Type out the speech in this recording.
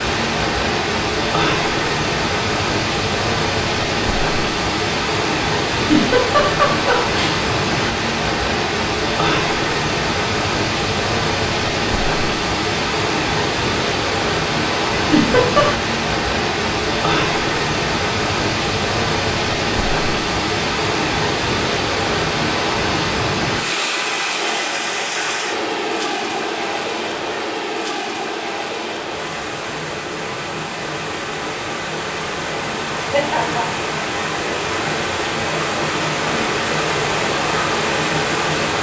(no speech)